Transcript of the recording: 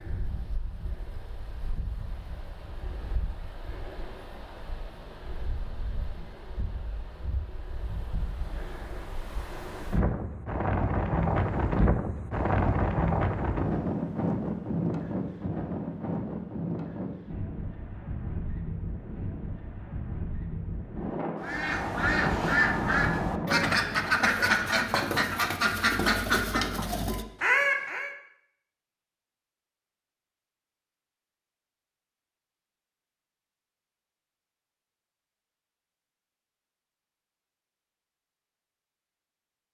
(no speech)